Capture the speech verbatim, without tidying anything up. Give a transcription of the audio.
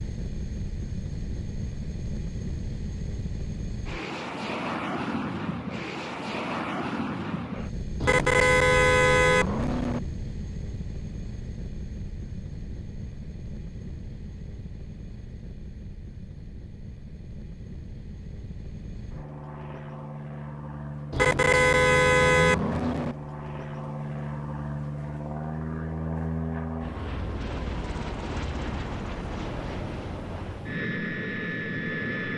(no speech)